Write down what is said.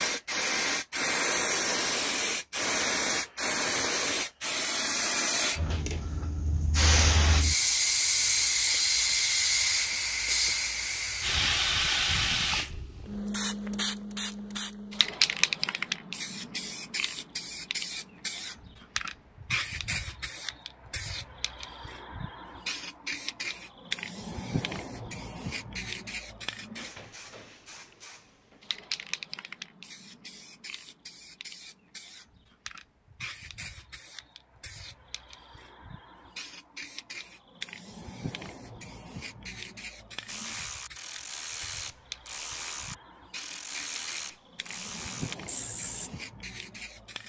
(no speech)